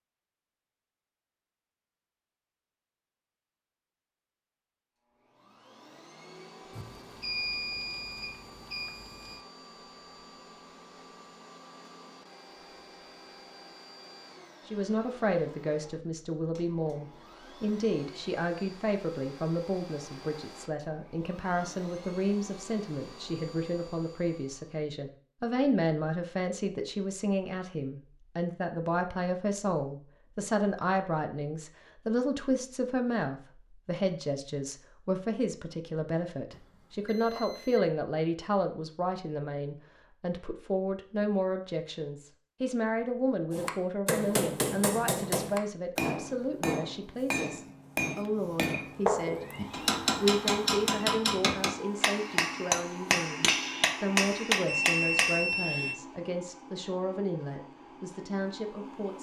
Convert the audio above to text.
She was not afraid of the ghost of Mr. Willoughby Maule. Indeed, she argued favourably from the baldness of Bridget's letter in comparison with the reams of sentiment she had written upon the previous occasion. A vain man might have fancied that she was singing at him, and that the byplay of her soul, the sudden eye-brightenings, the little twists of her mouth, the head gestures, were for his particular benefit. She could not help feeling that Lady Tallant was right in the main, and put forward no more objections. He's married a woman with $250,000, and the right to dispose of it absolutely as she pleases. "Oh Lord," he said, "we thank thee for having brought us in safety to our new home." Somewhere to the west on those grey plains, against the shore of an inlet, was the township of Port